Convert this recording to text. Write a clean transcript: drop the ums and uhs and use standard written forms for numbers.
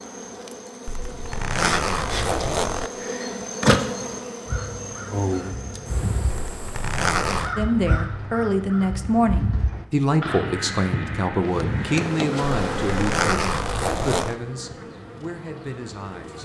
Them there early the next morning. Delightful, exclaimed Cowperwood, keenly alive to a new thing. Good heavens, where had been his eyes?